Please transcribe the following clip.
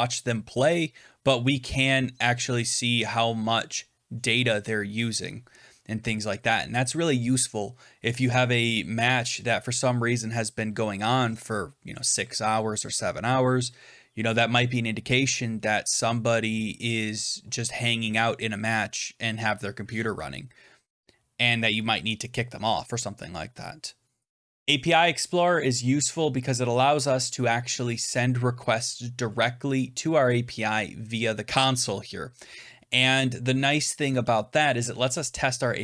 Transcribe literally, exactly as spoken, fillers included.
watch them play, but we can actually see how much data they're using and things like that. And that's really useful if you have a match that for some reason has been going on for, you know, six hours or seven hours. You know, that might be an indication that somebody is just hanging out in a match and have their computer running, and that you might need to kick them off or something like that. A P I Explorer is useful because it allows us to actually send requests directly to our A P I via the console here. And the nice thing about that is it lets us test our